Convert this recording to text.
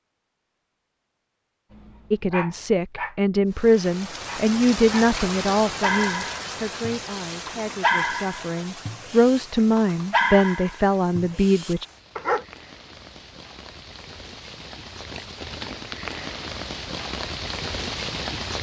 naked and sick and in prison, and you did nothing at all for me." Her great eyes, haggard with suffering, rose to mine, then they fell on the bead which